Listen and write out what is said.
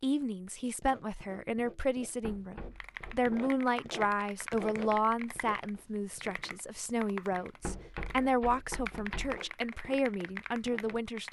Evenings he spent with her in her pretty sitting room, their moonlight drives over lawn, satin-smooth stretches of snowy roads, and their walks home from church and prayer meeting under the winter stars.